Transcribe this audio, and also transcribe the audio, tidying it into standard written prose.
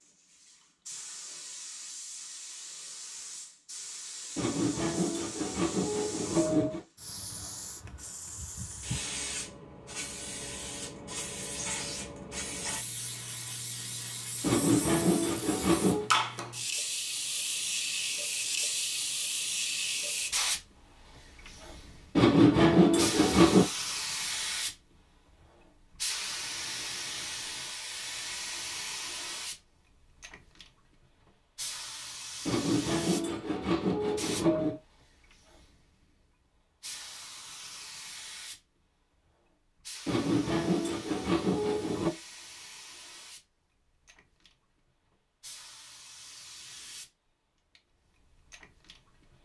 (no speech)